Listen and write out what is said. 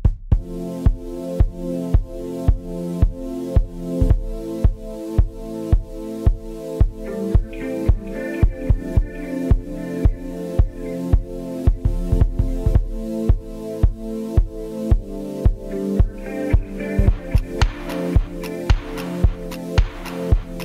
(no speech)